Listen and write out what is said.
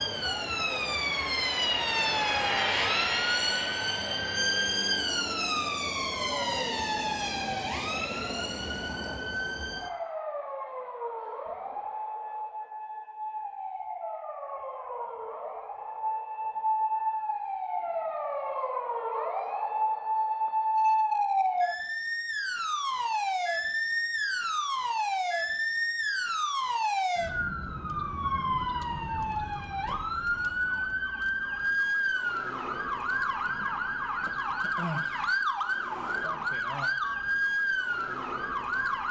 Okay